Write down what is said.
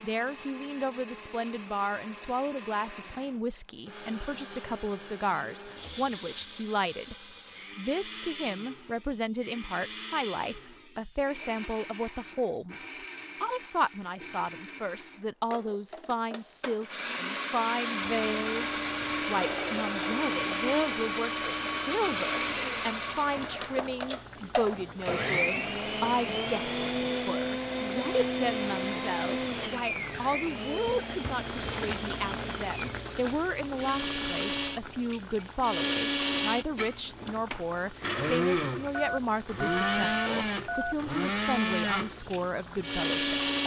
There he leaned over the splendid bar and swallowed a glass of plain whiskey and purchased a couple of cigars, one of which he lighted. This, to him, represented in part high life, a fair sample of what the whole must. "I thought when I saw them first that all those fine silks and fine veils, why, ma'amselle, those veils were worth the silver, and fine trimmings boded no good. I guessed what they were. Like them, ma'amselle? Why, all the world could not persuade me out of them. There were, in the last place, a few good followers, neither rich nor poor, famous nor yet remarkably successful, with whom he was friendly on the score of good fellowship.